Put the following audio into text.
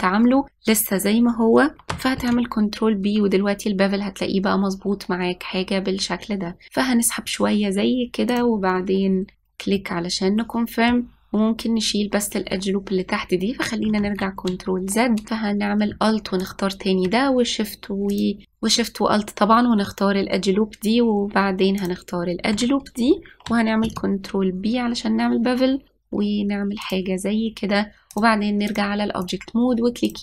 تعامله لسه زي ما هو، فهتعمل كنترول بي ودلوقتي البيفل هتلاقيه بقى مظبوط معاك حاجة بالشكل ده. فهنسحب شوية زي كده وبعدين كليك علشان نكونفيرم، وممكن نشيل بس الادج لوب اللي تحت دي، فخلينا نرجع كنترول زد، فهنعمل الت ونختار تاني ده وشيفت والت طبعا ونختار الادج لوب دي، وبعدين هنختار الادج لوب دي وهنعمل كنترول بي علشان نعمل بيفل ونعمل حاجة زي كده، وبعدين نرجع على الاوبجكت مود وكليك